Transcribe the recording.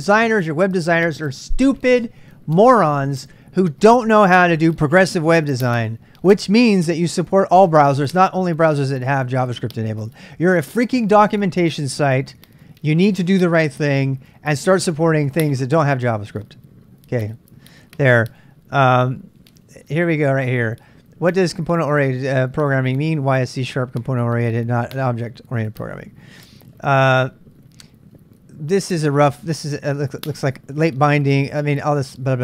Designers or web designers are stupid morons who don't know how to do progressive web design, which means that you support all browsers, not only browsers that have JavaScript enabled. You're a freaking documentation site. You need to do the right thing and start supporting things that don't have JavaScript. Okay, there. Here we go right here. What does component-oriented programming mean? Why is C# component-oriented, not object-oriented programming? This is a rough, it looks like late binding. I mean, all this, blah, blah.